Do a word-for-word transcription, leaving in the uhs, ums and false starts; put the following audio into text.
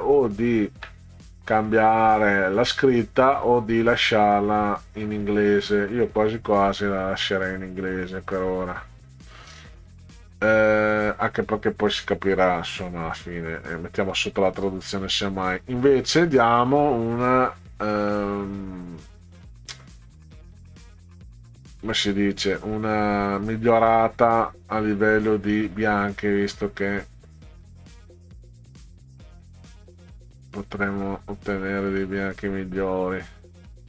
o di cambiare la scritta o di lasciarla in inglese. Io quasi quasi la lascerei in inglese per ora, eh, anche perché poi si capirà insomma alla fine, eh, mettiamo sotto la traduzione semmai. Invece diamo una ehm, come si dice, una migliorata a livello di bianchi, visto che potremmo ottenere dei bianchi migliori.